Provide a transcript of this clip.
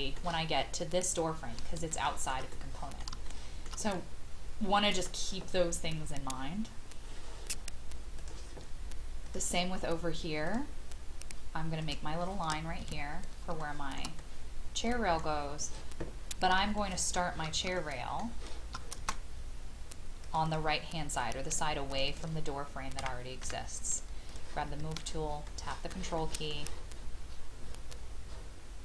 when I get to this door frame because it's outside of the component. So want to just keep those things in mind. The same with over here. I'm going to make my little line right here for where my chair rail goes, but I'm going to start my chair rail on the right hand side, or the side away from the door frame that already exists. Grab the move tool, tap the control key,